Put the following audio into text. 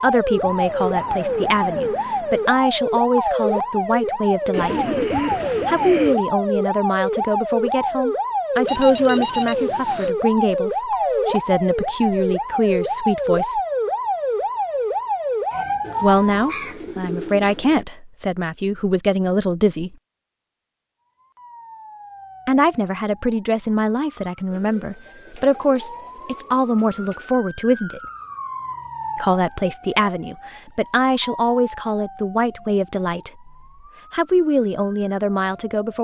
Other people may call that place the Avenue, but I shall always call it the White Way of Delight. Have we really only another mile to go before we get home? I suppose you are Mr. Matthew Cuthbert of Green Gables, she said in a peculiarly clear, sweet voice. Well now, I'm afraid I can't, said Matthew, who was getting a little dizzy. And I've never had a pretty dress in my life that I can remember, but of course, it's all the more to look forward to, isn't it? Call that place the Avenue, but I shall always call it the White Way of Delight. Have we really only another mile to go before